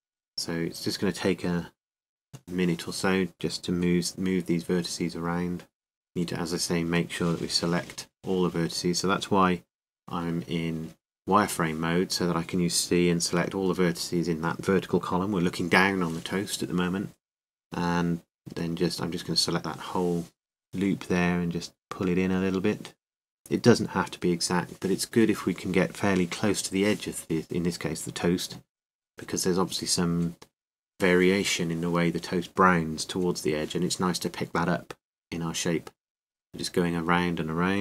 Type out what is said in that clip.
So it's just going to take a minute or so just to move these vertices around. Need to, as I say, make sure that we select all the vertices. So that's why I'm in wireframe mode, so that I can use C and select all the vertices in that vertical column. We're looking down on the toast at the moment, and then I'm just going to select that whole loop there and just pull it in a little bit. It doesn't have to be exact, but it's good if we can get fairly close to the edge of in this case the toast, because there's obviously some variation in the way the toast browns towards the edge, and it's nice to pick that up in our shape. Just going around and around.